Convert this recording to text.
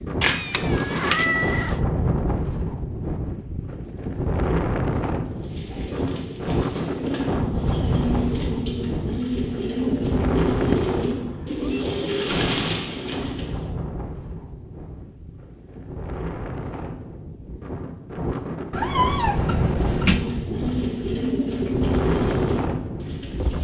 (no speech)